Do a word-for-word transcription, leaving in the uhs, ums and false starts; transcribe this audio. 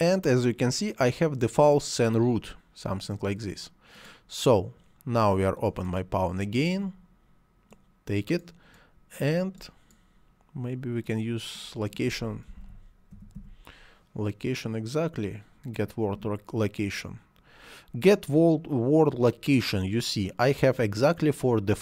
And as you can see, I have default send root, something like this. So now we are open my pawn again, take it, and maybe we can use location, location exactly, get word location. Get word, word location, you see, I have exactly for default